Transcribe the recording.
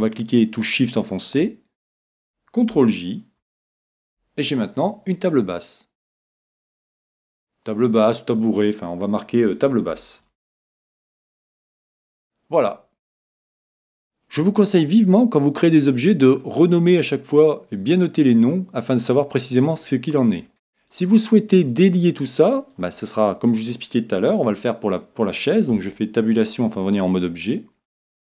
On va cliquer touche Shift enfoncé, CTRL J, et j'ai maintenant une table basse. Table basse, tabouret, enfin on va marquer table basse. Voilà. Je vous conseille vivement, quand vous créez des objets, de renommer à chaque fois et bien noter les noms afin de savoir précisément ce qu'il en est. Si vous souhaitez délier tout ça, ce sera comme je vous expliquais tout à l'heure, on va le faire pour la chaise, donc je fais tabulation, enfin venir en mode objet.